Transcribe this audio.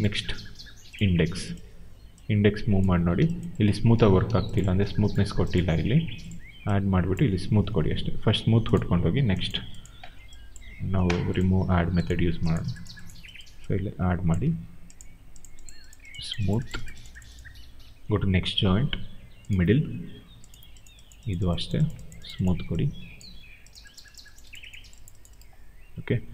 Next index move ಮಾಡಿ ನೋಡಿ. ಇಲ್ಲಿ ಸ್ಮೂತಾಗಿ ವರ್ಕ್ ಆಗ್ತಿಲ್ಲ ಅಂದರೆ ಸ್ಮೂತ್ನೆಸ್ ಕೊಟ್ಟಿಲ್ಲ. ಇಲ್ಲಿ ಆ್ಯಡ್ ಮಾಡಿಬಿಟ್ಟು ಇಲ್ಲಿ ಸ್ಮೂತ್ ಕೊಡಿ ಅಷ್ಟೇ. ಫಸ್ಟ್ ಸ್ಮೂತ್ ಕೊಟ್ಕೊಂಡು ಹೋಗಿ ನೆಕ್ಸ್ಟ್ ನಾವು ರಿಮೂವ್ ಆ್ಯಡ್ ಮೆಥಡ್ ಯೂಸ್ ಮಾಡೋಣ. ಸೊ ಇಲ್ಲಿ ಆ್ಯಡ್ ಮಾಡಿ smooth, go to next joint middle, ಇದು ಅಷ್ಟೇ ಸ್ಮೂತ್ ಕೊಡಿ. ಓಕೆ.